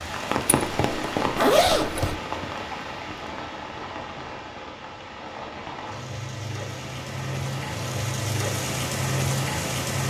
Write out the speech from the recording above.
(no speech)